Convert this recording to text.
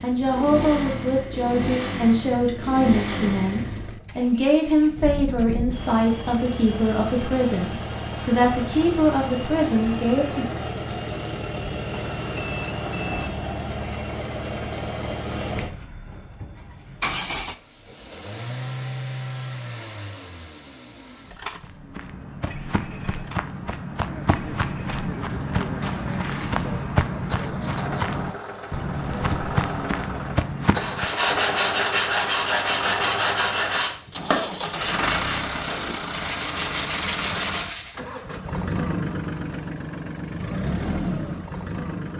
And Jehovah was with Joseph, and showed kindness to him, and gave him favor in the sight of the keeper of the prison, so that the keeper of the prison gave to